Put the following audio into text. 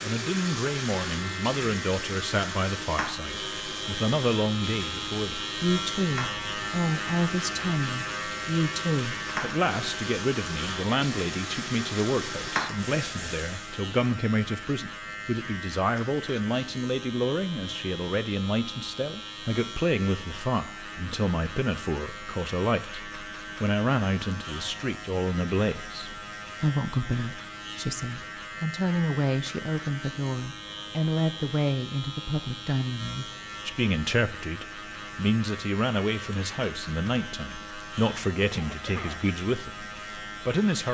On a dim grey morning, mother and daughter sat by the fireside, with another long day before them. You too. Oh, all this time. You too. At last, to get rid of me, the landlady took me to the workhouse, and left me there till Gun came out of prison. Would it be desirable to enlighten Lady Loring, as she had already enlightened Stella? I got playing with the fire, until my pinafore caught alight, when I ran out into the street all in a blaze. I won't go back, she said, and turning away she opened the door and led the way into the public dining room. Which, being interpreted, means that he ran away from his house in the night time, not forgetting to take his goods with him. But in his hurry